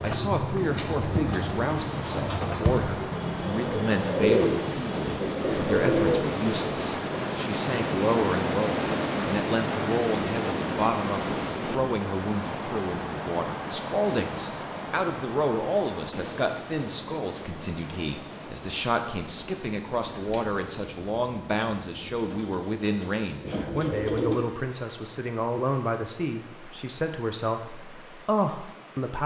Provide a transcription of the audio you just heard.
I saw 3 or 4 figures rouse themselves with order, and recommence bailing feebly, but their efforts were useless. She sank lower and lower, and at length rolled heavily bottom upwards, throwing her wounded crew into the water. "Spauldings! Out of the road, all of us that's got thin skulls," continued he, as the shot came skipping across the water in such long bounds as showed we were within range. One day, when the little princess was sitting all alone by the sea, she said to herself, "Oh, from the